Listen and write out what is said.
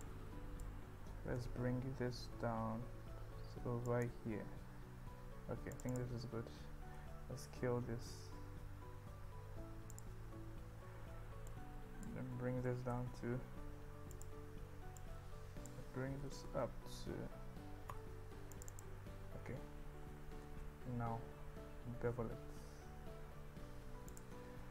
Let's bring this down to over here. Okay, I think this is good. Let's kill this. Then bring this down to. Bring this up to. Okay. Now bevel it.